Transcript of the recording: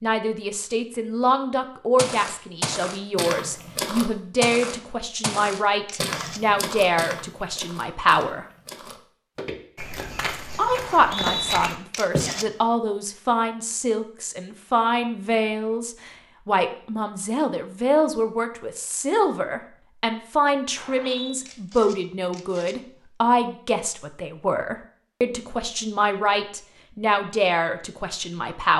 Neither the estates in Languedoc or Gascony shall be yours. You have dared to question my right, now dare to question my power. I thought when I saw them first that all those fine silks and fine veils, why, Ma'amselle, their veils were worked with silver, and fine trimmings boded no good. I guessed what they were. Dared to question my right, now dare to question my power.